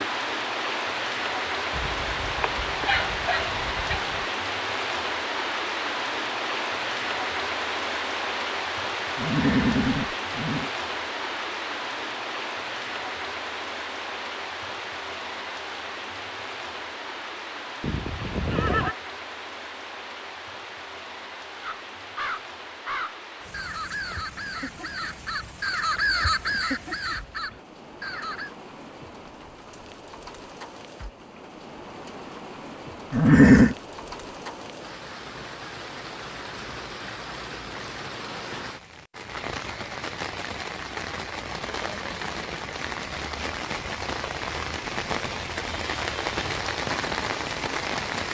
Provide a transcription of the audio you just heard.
(no speech)